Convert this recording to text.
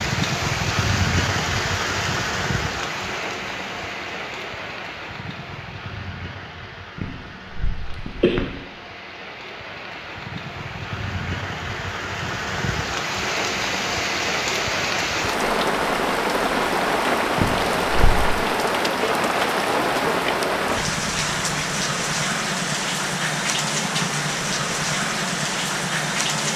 (no speech)